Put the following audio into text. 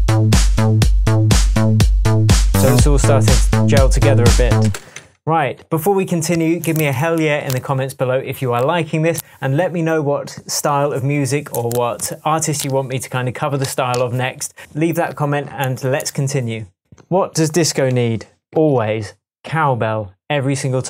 So it's all starting to gel together a bit. Right, before we continue, give me a hell yeah in the comments below if you are liking this, and let me know what style of music or what artist you want me to kind of cover the style of next. Leave that comment and let's continue. What does disco need? Always cowbell, every single time.